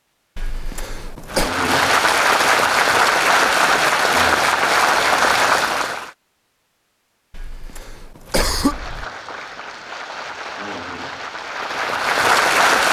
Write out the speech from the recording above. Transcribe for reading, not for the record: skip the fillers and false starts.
(no speech)